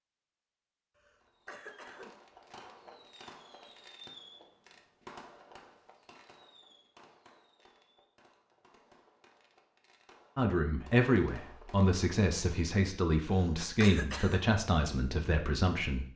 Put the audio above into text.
Room everywhere on the success of his hastily formed scheme for the chastisement of their presumption.